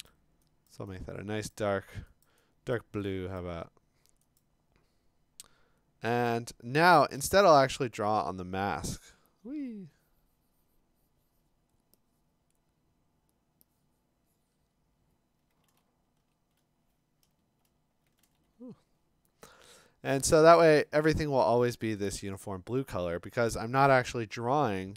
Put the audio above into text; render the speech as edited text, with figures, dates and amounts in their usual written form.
So I'll make that a nice dark blue. How about? And now instead I'll actually draw on the mask. Whee! And so that way everything will always be this uniform blue color, because I'm not actually drawing